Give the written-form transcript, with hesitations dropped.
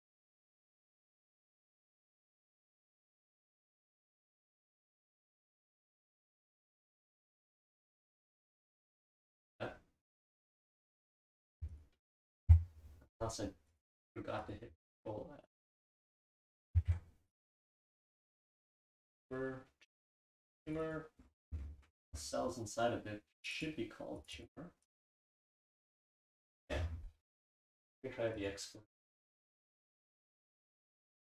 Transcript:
Unless I forgot to hit control that. Tumor cells inside of it should be called tumor. Yeah. We try the X.